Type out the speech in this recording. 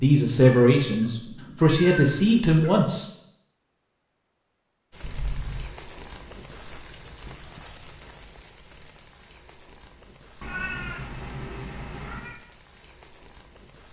these asseverations, for she had deceived him once.